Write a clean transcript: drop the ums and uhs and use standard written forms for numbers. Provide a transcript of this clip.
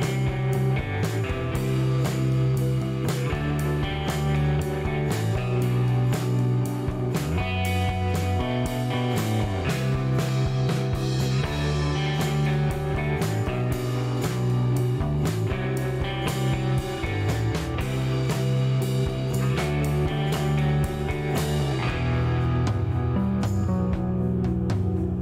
(no speech)